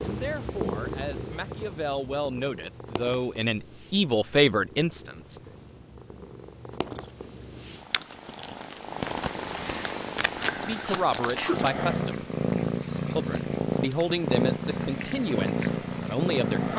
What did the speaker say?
Therefore, as Machiavel well noteth, though in an evil-favoured instance, be corroborate by custom. Children, beholding them as the continuance, not only of their